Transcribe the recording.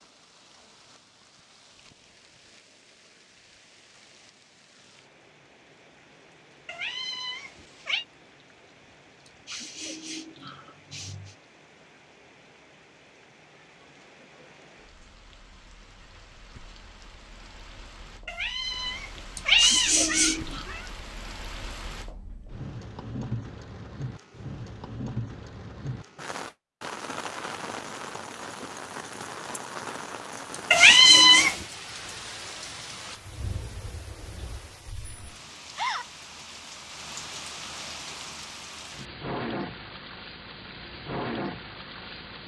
(no speech)